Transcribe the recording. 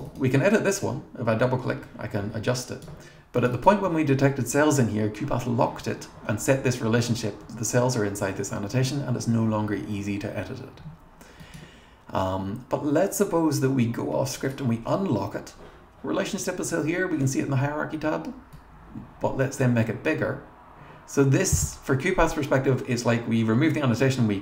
We can edit this one. If I double click, I can adjust it. But at the point when we detected cells in here, Cuepath locked it and set this relationship. The cells are inside this annotation and it's no longer easy to edit it. But let's suppose that we go off script and we unlock it. Relationship is still here, we can see it in the hierarchy tab, but let's then make it bigger. So this, for Cuepath's perspective, is like we remove the annotation, we